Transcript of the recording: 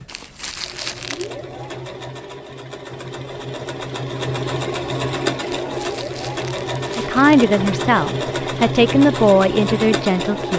kinder than herself, had taken the boy into their gentle keeping.